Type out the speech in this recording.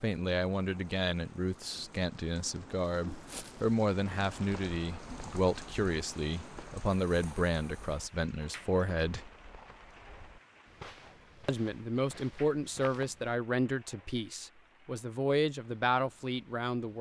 Faintly, I wondered again at Ruth's scantiness of garb. Her more than half nudity dwelt curiously upon the red brand across Ventnor's forehead. Judgment, the most important service that I rendered to peace, was the voyage of the battle fleet round the world.